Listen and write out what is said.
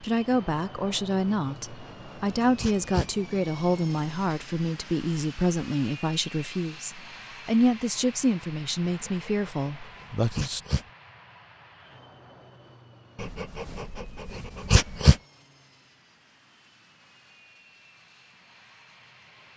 Should I go back, or should I not? I doubt he has got too great a hold on my heart for me to be easy presently if I should refuse. And yet this gypsy information makes me fearful. That is...